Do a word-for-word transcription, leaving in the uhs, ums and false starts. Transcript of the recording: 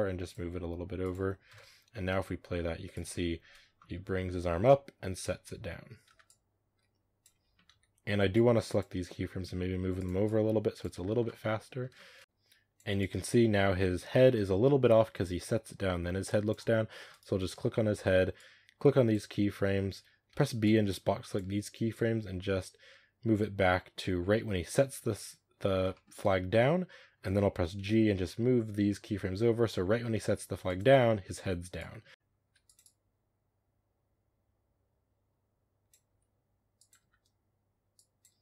and just move it a little bit over. And now if we play that, you can see he brings his arm up and sets it down. And I do want to select these keyframes and maybe move them over a little bit so it's a little bit faster. And you can see now his head is a little bit off because he sets it down, then his head looks down. So I'll just click on his head, click on these keyframes, press B and just box select these keyframes and just move it back to right when he sets this the flag down. And then I'll press G and just move these keyframes over. So right when he sets the flag down, his head's down.